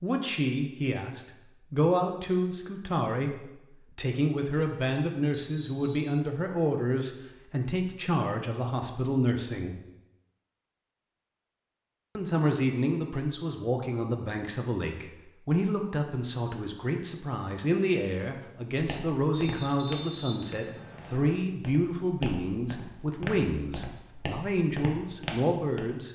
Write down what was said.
Would she, he asked, go out to Scutari, taking with her a band of nurses who would be under her orders and take charge of the hospital nursing? One summer's evening the Prince was walking on the banks of a lake, when he looked up and saw to his great surprise, in the air, against the rosy clouds of the sunset, 3 beautiful beings with wings, not angels nor birds,